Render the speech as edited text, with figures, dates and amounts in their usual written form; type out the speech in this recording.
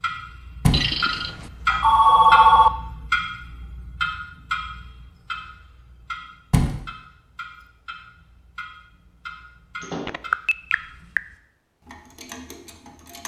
(no speech)